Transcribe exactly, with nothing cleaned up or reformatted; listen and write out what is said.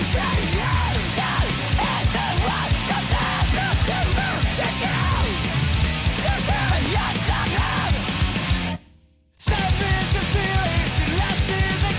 (no speech)